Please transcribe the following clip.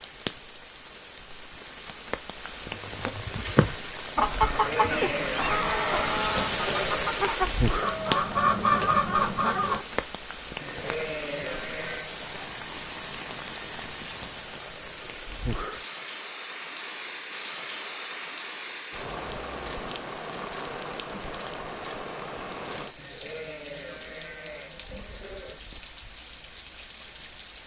(no speech)